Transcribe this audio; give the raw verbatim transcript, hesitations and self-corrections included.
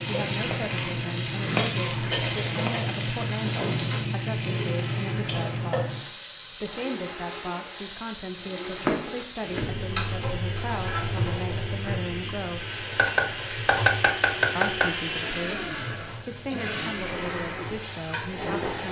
You have no criticism and admitted the owner of a Portland addressing case in a dispatch box. The same dispatch box whose contents he had so carefully studied at the Winchester Hotel on the night of the murder in the Grove. Charles pointing to the page. His fingers trembled a little as he did so, and he dropped the pen